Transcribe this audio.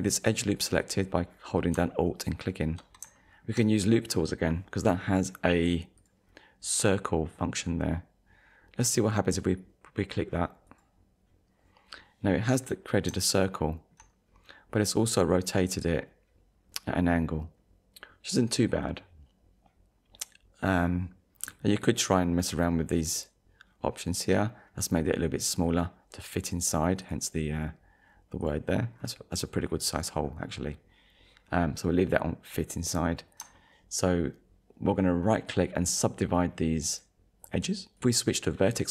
with its edge loop selected by holding down Alt and clicking. We can use loop tools again because that has a circle function there. Let's see what happens if we click that. Now it has created a circle, but it's also rotated it at an angle, which isn't too bad. You could try and mess around with these options here. That's made it a little bit smaller to fit inside, hence the word there. That's a pretty good size hole actually. So we'll leave that on fit inside. So we're going to right click and subdivide these edges. If we switch to vertex